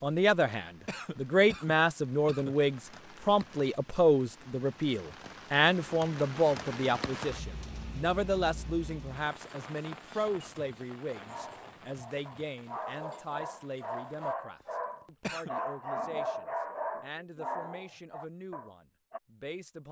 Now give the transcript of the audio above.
On the other hand, the great mass of Northern Whigs promptly opposed the repeal and formed the bulk of the opposition, nevertheless losing perhaps as many pro-slavery Whigs as they gained anti-slavery Democrats, party organizations, and the formation of a new one based upon